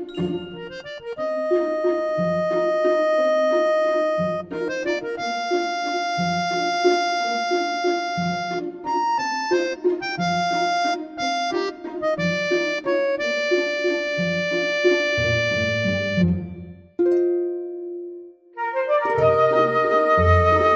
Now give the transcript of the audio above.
(no speech)